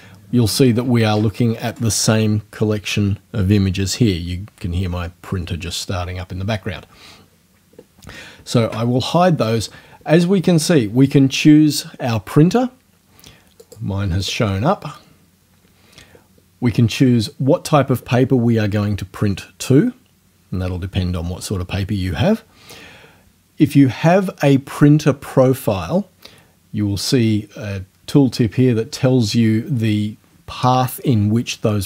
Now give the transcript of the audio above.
you'll see that we are looking at the same collection of images here. You can hear my printer just starting up in the background. So I will hide those. As we can see, we can choose our printer. Mine has shown up. We can choose what type of paper we are going to print to, and that'll depend on what sort of paper you have. If you have a printer profile, you will see a tooltip here that tells you the path in which those